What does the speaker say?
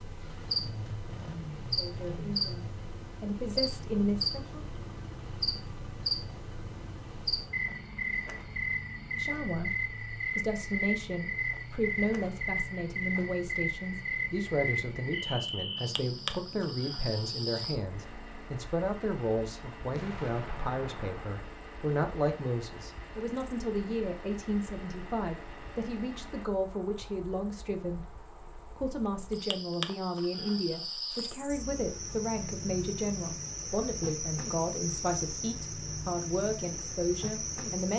and possessed in this special shower. His destination proved no less fascinating than the way stations. These writers of the New Testament, as they took their reed pens in their hands and spread out their rolls of white and brown papyrus paper, were not like Moses. It was not until the year 1875 that he reached the goal for which he had long striven. Quartermaster General of the Army in India, which carried with it the rank of Major General. Wonderfully, thank God, in spite of heat, hard work and exposure, and the men